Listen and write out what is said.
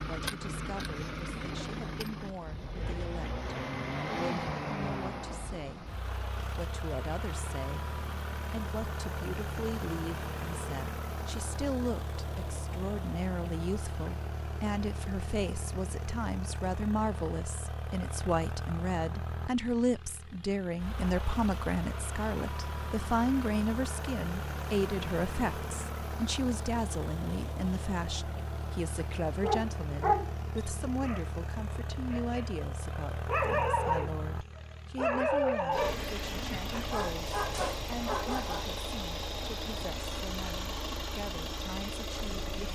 What he discovered was that she had been born with the elect. Women know what to say, what to let others say, and what to beautifully leave unsaid. She still looked extraordinarily youthful, and if her face was at times rather marvelous in its white and red, and her lips daring in their pomegranate scarlet, the fine grain of her skin aided her effects, and she was dazzlingly in the fashion. He is a clever gentleman, with some wonderful, comforting new ideas about things, my lord. He had never worn such enchanting clothes, and never had seemed to possess so many. Together, minds achieved with